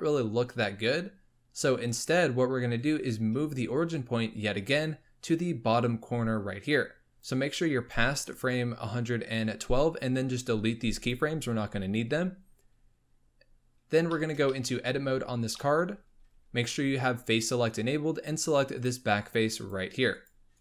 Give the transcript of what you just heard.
really look that good. So instead, what we're going to do is move the origin point yet again to the bottom corner right here. So make sure you're past frame 112 and then just delete these keyframes. We're not going to need them. Then we're going to go into edit mode on this card. Make sure you have face select enabled and select this back face right here.